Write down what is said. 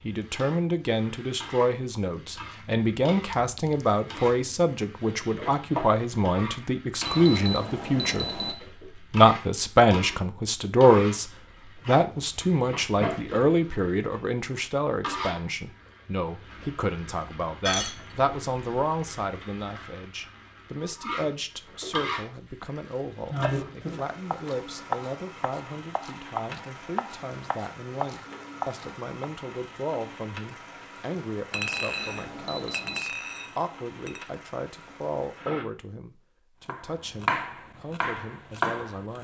He determined again to destroy his notes, and began casting about for a subject which would occupy his mind to the exclusion of the future. Not the Spanish conquistadores. That was too much like the early period of interstellar expansion. No, he couldn't talk about that. That was on the wrong side of the knife edge. The misty-edged circle had become an oval, a flattened ellipse, another 500 feet high and 3 times that in length. Fast at my mental withdrawal from him, angry at myself for my callousness, awkwardly I tried to crawl over to him, to touch him, comfort him as well as I might.